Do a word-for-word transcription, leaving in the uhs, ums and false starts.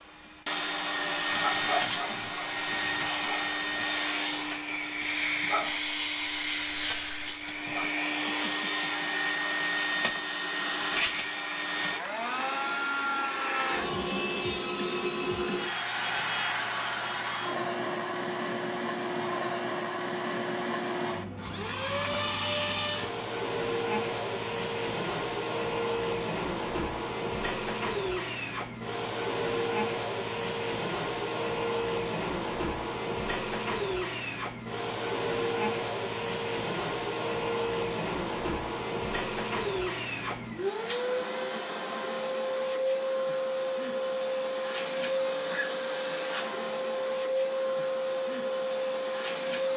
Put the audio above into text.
(no speech)